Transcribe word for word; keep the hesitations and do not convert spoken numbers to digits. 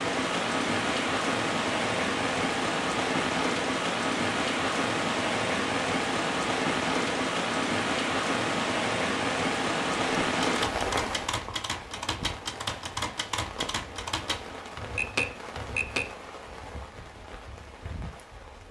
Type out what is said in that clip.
(no speech)